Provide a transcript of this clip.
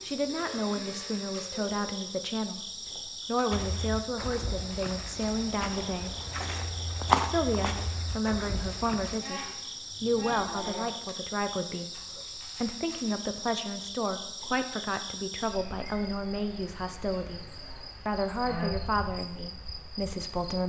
She did not know when the schooner was towed out into the channel, nor when the sails were hoisted and they went sailing down the bay. Sylvia, remembering her former visit, knew well how delightful the drive would be, and thinking of the pleasure in store, quite forgot to be troubled by Eleanor Mayhew's hostility. "Rather hard for your father and me," Mrs. Bolton